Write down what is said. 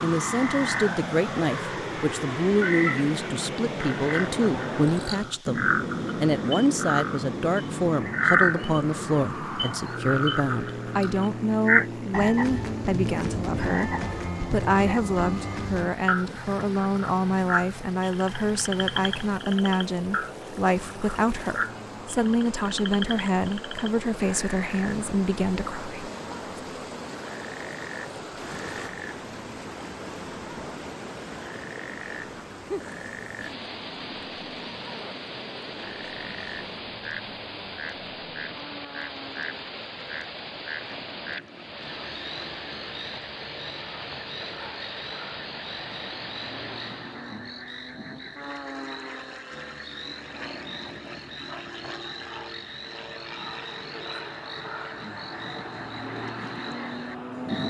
In the center stood the great knife, which the Boolooroo used to split people in two when he patched them. And at one side was a dark form huddled upon the floor and securely bound. I don't know when I began to love her, but I have loved her and her alone all my life, and I love her so that I cannot imagine life without her. Suddenly Natasha bent her head, covered her face with her hands, and began to cry.